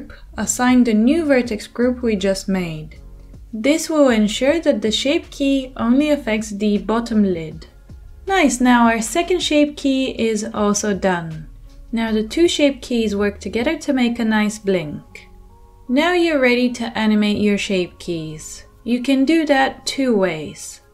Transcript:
assign the new vertex group we just made. This will ensure that the shape key only affects the bottom lid. Nice, now our second shape key is also done. Now the two shape keys work together to make a nice blink. Now you're ready to animate your shape keys. You can do that two ways.